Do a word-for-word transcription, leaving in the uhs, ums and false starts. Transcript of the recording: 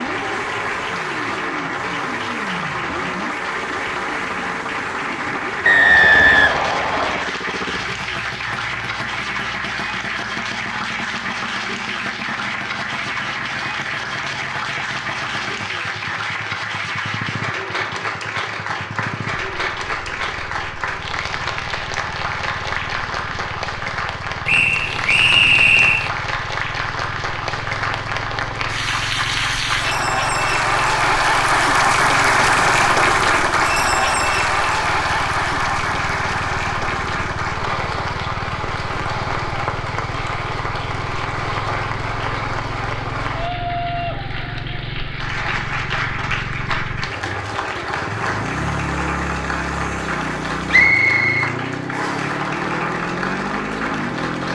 (no speech)